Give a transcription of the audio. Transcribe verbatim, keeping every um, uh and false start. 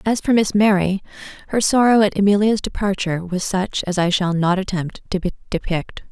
As for Miss Mary, her sorrow at Emilia's departure was such as I shall not attempt to depict.